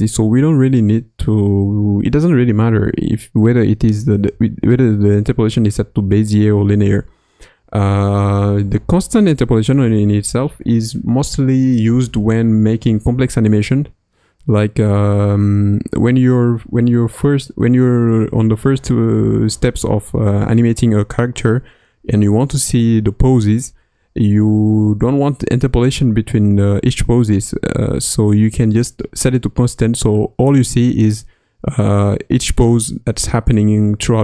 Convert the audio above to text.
So we don't really need to, it doesn't really matter if whether it is whether the interpolation is set to Bezier or linear. The constant interpolation in itself is mostly used when making complex animation, like when you're on the first steps of animating a character and you want to see the poses. You don't want interpolation between each poses, so you can just set it to constant, so all you see is each pose that's happening throughout